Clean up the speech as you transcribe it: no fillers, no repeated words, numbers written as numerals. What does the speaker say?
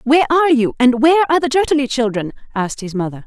"Where are you, and where are the Turtley children?" asked his mother.